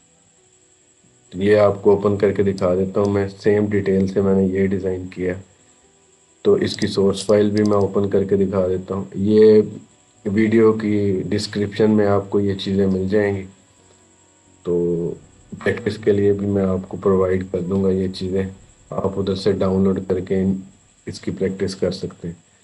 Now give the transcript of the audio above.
ये आपको ओपन करके दिखा देता हूँ मैं, सेम डिटेल से मैंने ये डिज़ाइन किया। तो इसकी सोर्स फाइल भी मैं ओपन करके दिखा देता हूँ। ये वीडियो की डिस्क्रिप्शन में आपको ये चीज़ें मिल जाएंगी, तो प्रैक्टिस के लिए भी मैं आपको प्रोवाइड कर दूंगा ये चीज़ें, आप उधर से डाउनलोड करके इसकी प्रैक्टिस कर सकते हैं।